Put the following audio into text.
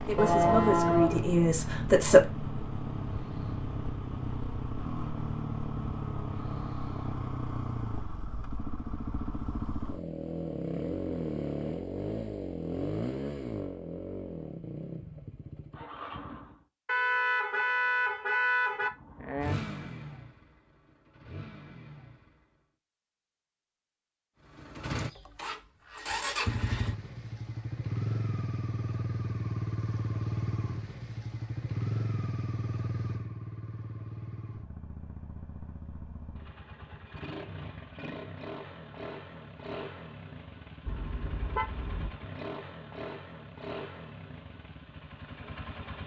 It was his mother's greedy ears that